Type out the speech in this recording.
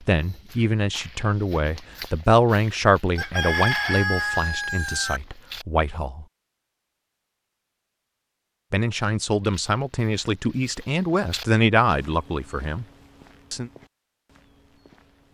Then, even as she turned away, the bell rang sharply and a white label flashed into sight. Whitehall. Ben & Shine sold them simultaneously to East and West. Then he died, luckily for him.